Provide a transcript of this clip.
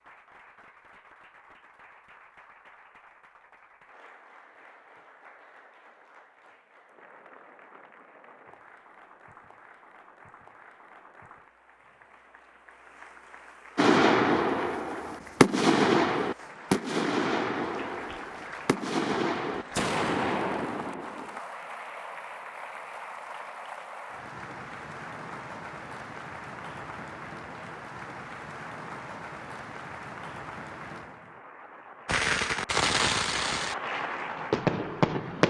(no speech)